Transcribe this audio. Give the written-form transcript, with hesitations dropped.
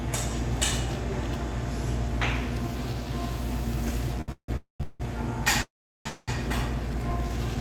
(no speech)